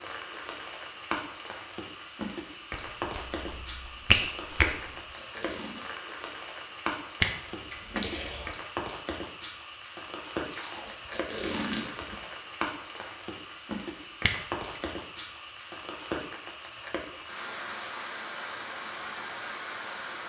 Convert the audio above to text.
(no speech)